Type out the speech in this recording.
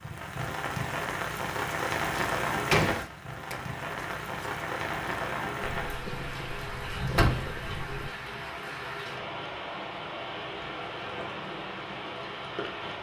(no speech)